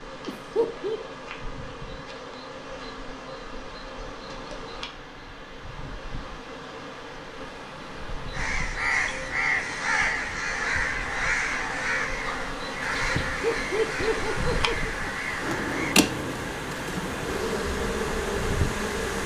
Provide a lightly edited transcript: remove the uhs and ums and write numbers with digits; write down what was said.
(no speech)